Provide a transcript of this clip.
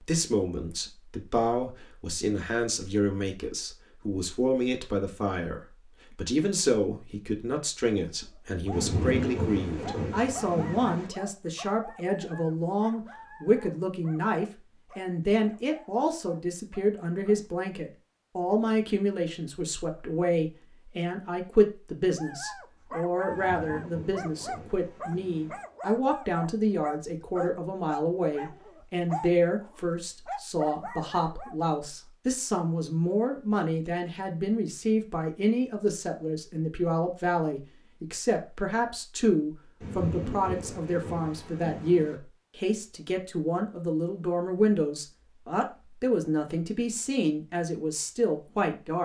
This moment, the bow was in the hands of Eurymachus, who was warming it by the fire. But even so, he could not string it, and he was greatly grieved. I saw one test the sharp edge of a long, wicked-looking knife, and then it also disappeared under his blanket. All my accumulations were swept away, and I quit the business. Or rather, the business quit me. I walked down to the yards a quarter of a mile away, and there first saw the hop louse. This sum was more money than had been received by any of the settlers in the Puyallup Valley, except perhaps 2 from the products of their farms for that year. Haste to get to one of the little dormer windows, but there was nothing to be seen, as it was still quite dark.